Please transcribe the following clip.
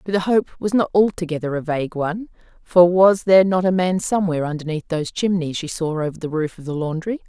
But the hope was not altogether a vague one, for was there not a man somewhere underneath those chimneys she saw over the roof of the laundry?